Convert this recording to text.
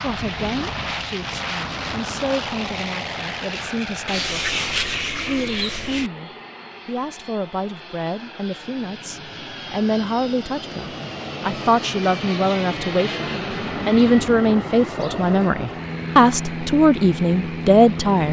What, again? She exclaimed, in so plaintive an accent that it seemed to stifle. Really, you shame me. He asked for a bite of bread and a few nuts, and then hardly touched me. I thought she loved me well enough to wait for me, and even to remain faithful to my memory. Last, toward evening, dead tired,